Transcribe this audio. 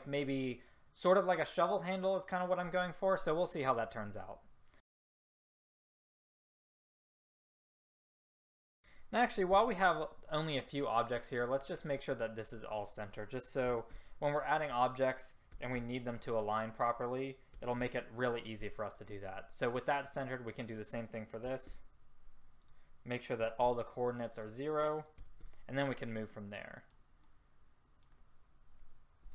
maybe sort of like a shovel handle is kind of what I'm going for, so we'll see how that turns out. Now actually, while we have only a few objects here, let's just make sure that this is all center, just so when we're adding objects and we need them to align properly, it'll make it really easy for us to do that. So with that centered, we can do the same thing for this. Make sure that all the coordinates are 0, and then we can move from there.